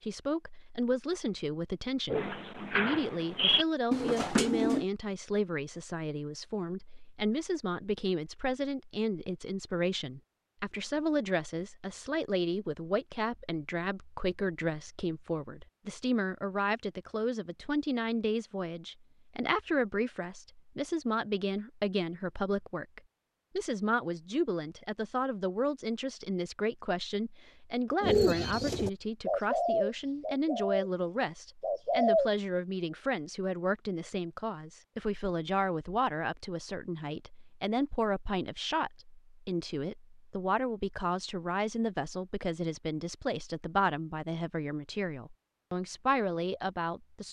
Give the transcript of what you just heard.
He spoke and was listened to with attention. Immediately, the Philadelphia Female Anti-Slavery Society was formed, and Mrs. Mott became its president and its inspiration. After several addresses, a slight lady with white cap and drab Quaker dress came forward. The steamer arrived at the close of a 29 days voyage, and after a brief rest, Mrs. Mott began again her public work. Mrs. Mott was jubilant at the thought of the world's interest in this great question and glad for an opportunity to cross the ocean and enjoy a little rest, and the pleasure of meeting friends who had worked in the same cause. If we fill a jar with water up to a certain height and then pour a pint of shot into it, the water will be caused to rise in the vessel because it has been displaced at the bottom by the heavier material, going spirally about the